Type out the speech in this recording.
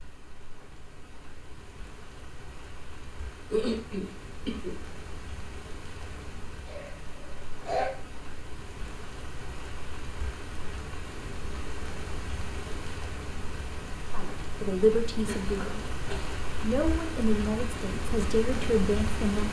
For the liberties of the world. No one in the United States has dared to advance the